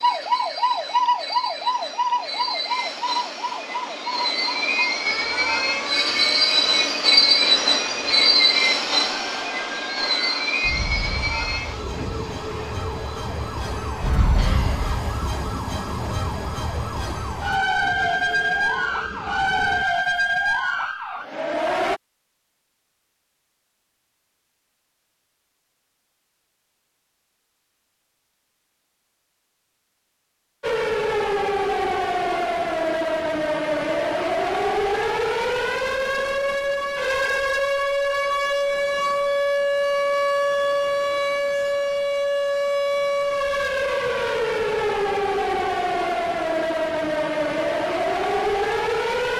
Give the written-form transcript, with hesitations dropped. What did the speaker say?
(no speech)